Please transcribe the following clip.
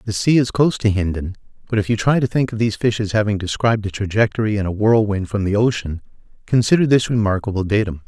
The sea is close to Hindon, but if you try to think of these fish as having described a trajectory in a whirlwind from the ocean, consider this remarkable datum.